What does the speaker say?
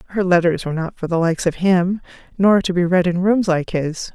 Her letters were not for the likes of him, nor to be read in rooms like his,